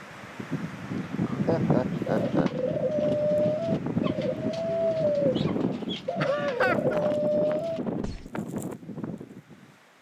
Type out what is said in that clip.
(no speech)